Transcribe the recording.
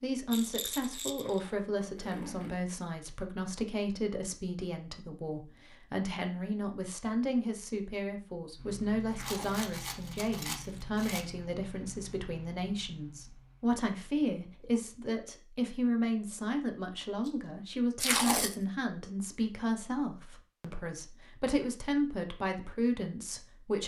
These unsuccessful or frivolous attempts on both sides prognosticated a speedy end to the war, and Henry, notwithstanding his superior force, was no less desirous than James of terminating the differences between the nations. What I fear is that if he remains silent much longer, she will take matters in hand and speak herself. But it was tempered by the prudence which